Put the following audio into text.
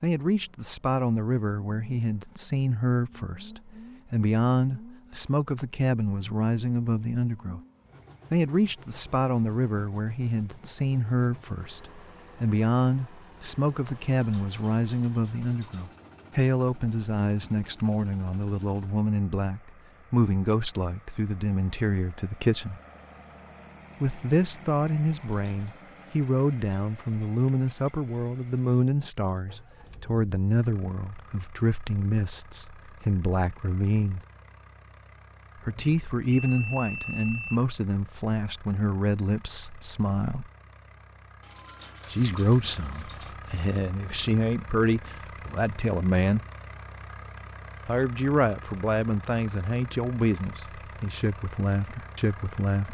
They had reached the spot on the river where he had seen her first, and beyond, the smoke of the cabin was rising above the undergrowth. They had reached the spot on the river where he had seen her first, and beyond, the smoke of the cabin was rising above the undergrowth. Hale opened his eyes next morning on the little old woman in black, moving ghost-like through the dim interior to the kitchen. With this thought in his brain, he rode down from the luminous upper world of the moon and stars toward the nether world of drifting mists in black ravines. Her teeth were even and white, and most of them flashed when her red lips smiled. She's growed some, and if she ain't pretty, well, I'd tell a man. Served you right for blabbing things that ain't your business. He shook with laughter.